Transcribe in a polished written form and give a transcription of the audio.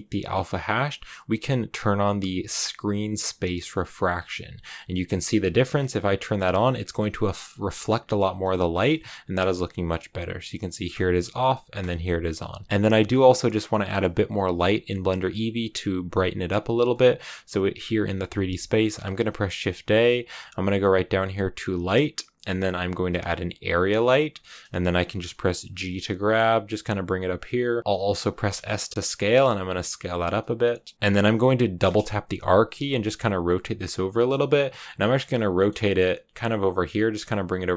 the alpha hashed, we can turn on the screen space refraction. And you can see the difference. If I turn that on, it's going to reflect a lot more of the light, and that is looking much better. So you can see here it is off, and then here it is on. And then I do also just want to add a bit more light in Blender Eevee to brighten it up a little bit. So here in the 3D space, I'm going to press Shift A. I'm going to go right down here to light, and then I'm going to add an area light, and then I can just press G to grab, just kind of bring it up here. I'll also press S to scale, and I'm going to scale that up a bit. And then I'm going to double tap the R key and just kind of rotate this over a little bit. And I'm actually going to rotate it kind of over here, just kind of bring it over